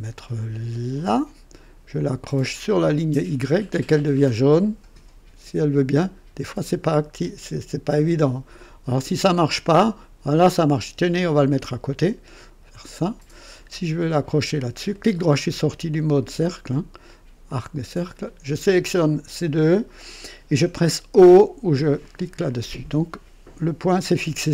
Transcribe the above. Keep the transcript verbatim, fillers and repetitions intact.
Mettre là. Je l'accroche sur la ligne Y dès qu'elle devient jaune, si elle veut bien. Des fois, c'est pas actif, c'est pas évident. Alors, si ça marche pas, là, ça marche. Tenez, on va le mettre à côté. Faire ça. Si je veux l'accrocher là-dessus, clic droit, je suis sorti du mode cercle, hein, arc de cercle. Je sélectionne ces deux et je presse O ou je clique là-dessus. Donc, le point s'est fixé